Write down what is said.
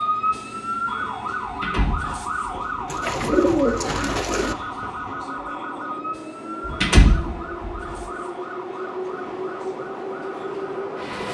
(no speech)